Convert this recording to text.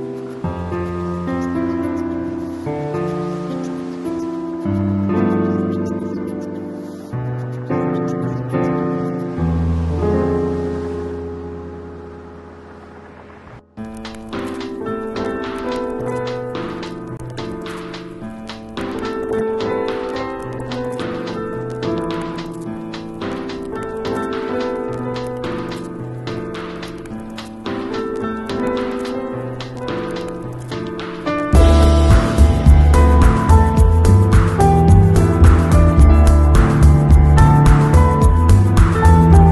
(no speech)